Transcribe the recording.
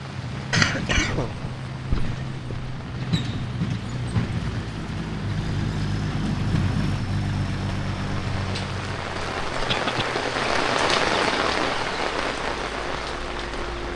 (no speech)